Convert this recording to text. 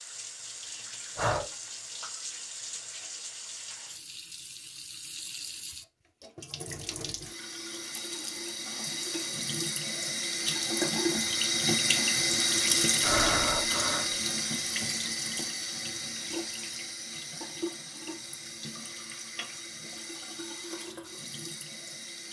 (no speech)